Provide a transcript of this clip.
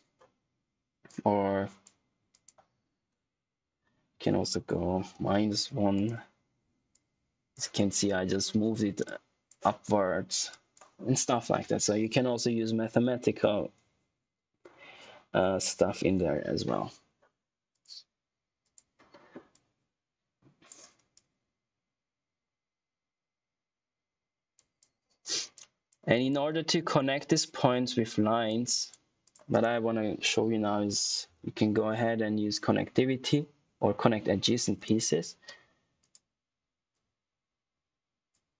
or can also go -1. As you can see, I just moved it upwards and stuff like that. So you can also use mathematical stuff in there as well. And in order to connect these points with lines, what I want to show you now is you can go ahead and use connectivity or connect adjacent pieces.